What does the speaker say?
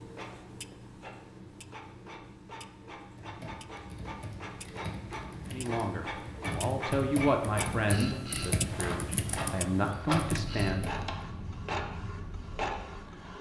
Any longer. I'll tell you what, my friend, said Scrooge, I am not going to stand